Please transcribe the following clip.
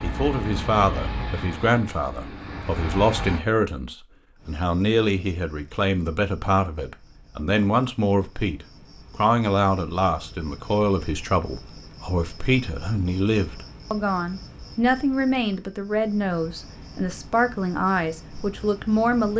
He thought of his father, of his grandfather, of his lost inheritance, and how nearly he had reclaimed the better part of it, and then once more of Pete, crying aloud at last in the coil of his trouble, "Oh, if Pete had only lived!" All gone. Nothing remained but the red nose, and the sparkling eyes, which looked more malignant